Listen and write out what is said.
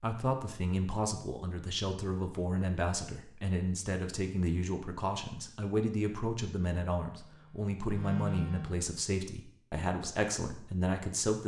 I thought the thing impossible under the shelter of a foreign ambassador, and instead of taking the usual precautions, I waited the approach of the men-at-arms, only putting my money in a place of safety. I had was excellent, and then I could soak the